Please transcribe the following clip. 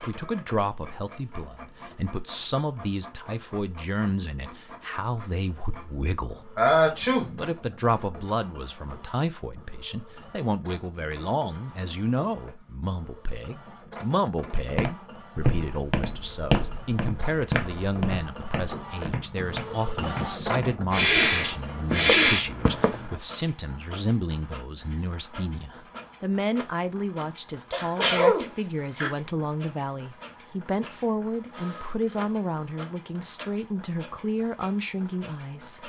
If we took a drop of healthy blood and put some of these typhoid germs in it, how they would wiggle. Achoo! But if the drop of blood was from a typhoid patient, they won't wiggle very long, as you know. Mumble peg, repeated old Mr. Suggs. In comparatively young men of the present age, there is often a decided modification in the nerve tissues, with symptoms resembling those in neurasthenia. The men idly watched his tall, erect figure as he went along the valley. He bent forward and put his arm around her, looking straight into her clear, unshrinking eyes.